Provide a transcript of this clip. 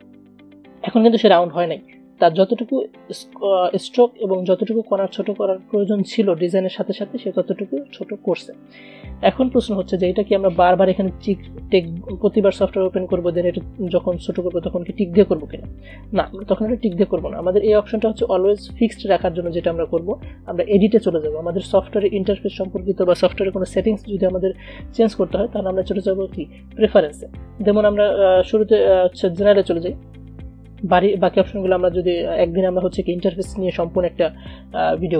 এখন কিন্তু সে রাউন্ড হয় নাই, তার যতটুকু স্ট্রোক এবং যতটুকু কর্নার ছোট করার প্রয়োজন ছিল ডিজাইনের সাথে সাথে সে ততটুকু ছোট করছে। এখন প্রশ্ন হচ্ছে যে এটা কি আমরা বারবার এখানে টিক প্রতিবার সফটওয়্যার ওপেন করবো দেন এটা যখন ছোট করবো তখন কি টিক দিয়ে করবো কিনা? না, আমরা তখন এটা টিক দিয়ে করবো না। আমাদের এই অপশনটা হচ্ছে অলওয়েজ ফিক্সড রাখার জন্য যেটা আমরা করবো, আমরা এডিটে চলে যাবো। আমাদের সফটওয়্যারের ইন্টারফেস সম্পর্কিত বা সফটওয়্যারের কোনো সেটিংস যদি আমাদের চেঞ্জ করতে হয় তাহলে আমরা চলে যাবো কি প্রেফারেন্সে। যেমন আমরা শুরুতে হচ্ছে জেনারেলে চলে যাই, বাকি অপশনগুলো আমরা যদি একদিন আমরা হচ্ছে কি ইন্টারফেস নিয়ে সম্পূর্ণ একটা ভিডিও